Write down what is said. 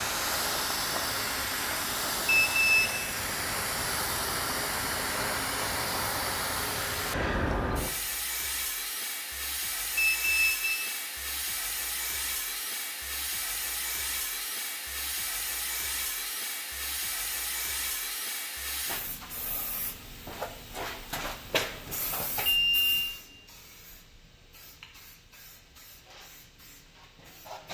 (no speech)